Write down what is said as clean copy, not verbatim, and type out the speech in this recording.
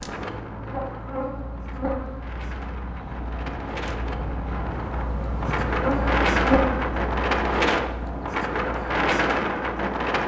(no speech)